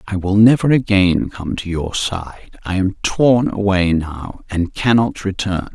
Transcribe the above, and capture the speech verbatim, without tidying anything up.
I will never again come to your side. I am torn away now and cannot return.